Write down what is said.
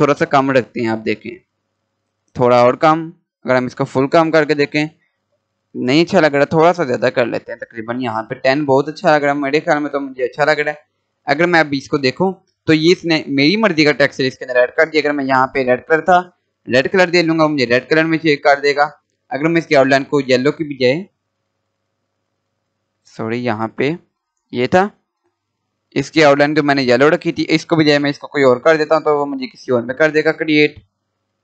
थोड़ा सा कम रखते हैं, आप देखें थोड़ा और कम। अगर हम इसको फुल कम करके देखें, नहीं अच्छा लग रहा, थोड़ा सा ज़्यादा कर लेते हैं। तकरीबन यहाँ पे 10 बहुत अच्छा लग रहा है मेरे ख्याल में, तो मुझे अच्छा लग रहा है। अगर मैं अभी इसको देखूँ तो ये इसने मेरी मर्जी का टेक्सचर इसके अंदर ऐड कर दिया। अगर मैं यहाँ पे रेड कलर था, रेड कलर दे लूँगा, मुझे रेड कलर में चेक कर देगा। अगर मैं इसकी आउटलाइन को येलो की बजाय, सॉरी यहाँ पे ये था, इसकी आउटलाइन को मैंने येलो रखी थी, इसको बजाय मैं इसको कोई और कर देता हूँ तो वो मुझे किसी और में कर देगा क्रिएट।